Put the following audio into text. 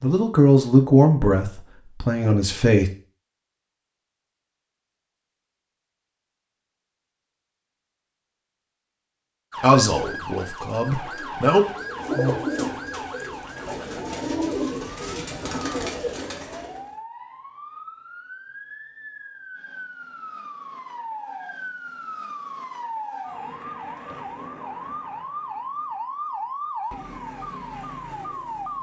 the little girl's lukewarm breath playing on his face. Guzzle, Wolf Cub. Nope.